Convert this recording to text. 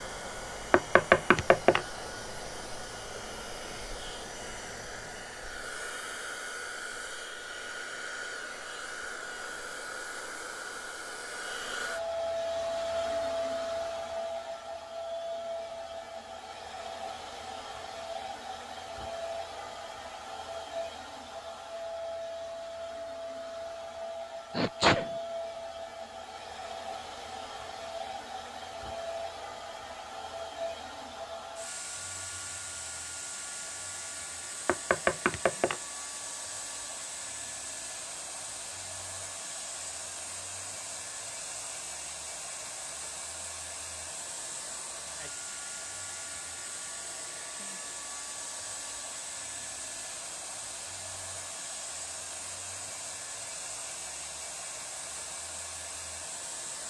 (no speech)